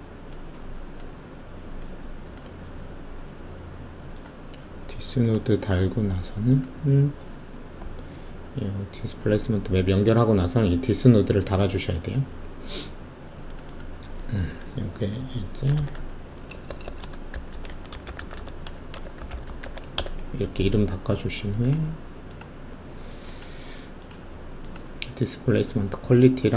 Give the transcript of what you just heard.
디스노드 달고 나서는 디스플레이스먼트 맵 연결하고 나서는 이 디스노드를 달아주셔야 돼요. 여기에 이제 이렇게 이름 바꿔주신 후에 디스플레이스먼트 퀄리티랑